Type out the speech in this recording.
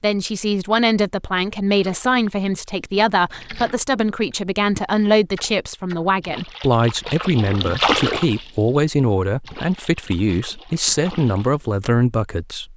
Then she seized one end of the plank and made a sign for him to take the other, but the stubborn creature began to unload the chips from the wagon. Blythe's every member, to keep always in order and fit for use, is certain number of leathern buckets.